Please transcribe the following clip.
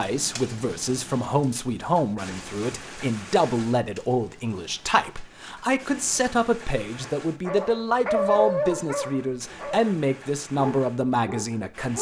with verses from Home Sweet Home running through it in double-leaded Old English type, I could set up a page that would be the delight of all business readers and make this number of the magazine a